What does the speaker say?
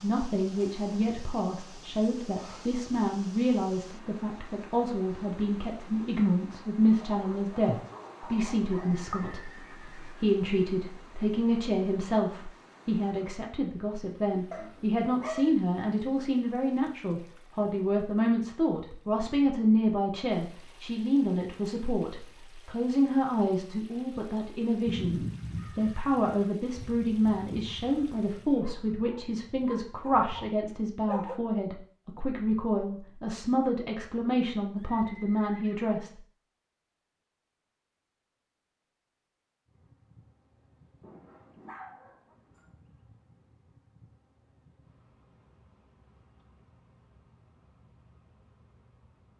Nothing which had yet passed showed that this man realized the fact that Oswald had been kept in ignorance of Miss Challoner's death. "Be seated, Miss Scott," he entreated, taking a chair himself. He had accepted the gossip then. He had not seen her, and it all seemed very natural, hardly worth a moment's thought. Grasping at a nearby chair, she leaned on it for support, closing her eyes to all but that inner vision. Their power over this brooding man is shown by the force with which his fingers crush against his bowed forehead. A quick recoil, a smothered exclamation on the part of the man he addressed.